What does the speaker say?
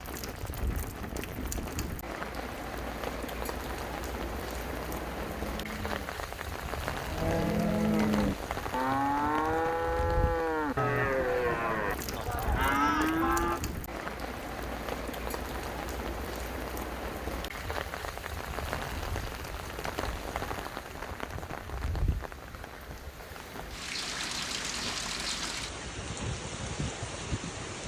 (no speech)